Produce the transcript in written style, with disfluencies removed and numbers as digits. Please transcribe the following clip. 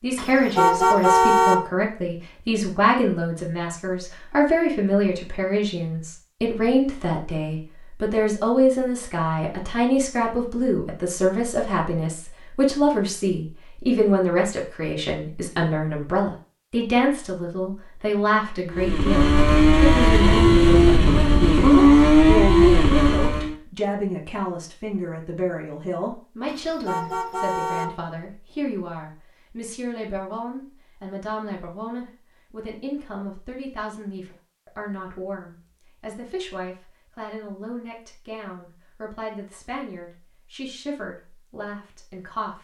These carriages, or to speak more correctly, these wagon loads of maskers, are very familiar to Parisians. It rained that day, but there's always in the sky a tiny scrap of blue at the surface of happiness, which lovers see, even when the rest of creation is under an umbrella. They danced a little, they laughed a great deal. Jabbing a calloused finger at the burial hill. "My children," said the grandfather, "here you are. Monsieur le Baron and Madame la Baronne, with an income of 30,000 livres, are not warm." As the fishwife, clad in a low-necked gown, replied to the Spaniard, she shivered, laughed, and coughed.